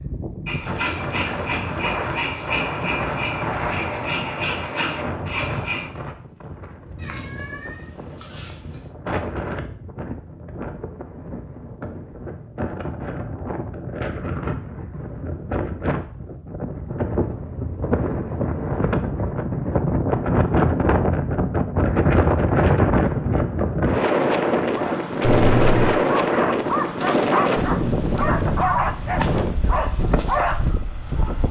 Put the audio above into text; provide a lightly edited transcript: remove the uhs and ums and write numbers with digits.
(no speech)